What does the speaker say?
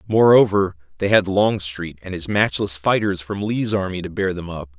Moreover, they had Longstreet and his matchless fighters from Lee's army to bear them up.